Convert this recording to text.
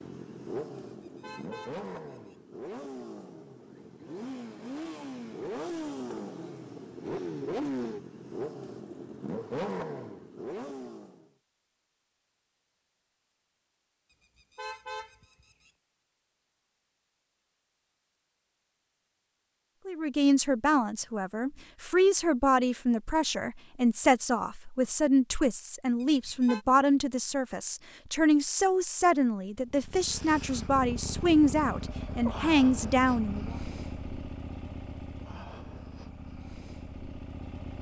Regains her balance, however, frees her body from the pressure, and sets off, with sudden twists and leaps from the bottom to the surface, turning so suddenly that the fish snatcher's body swings out and hangs down in the water.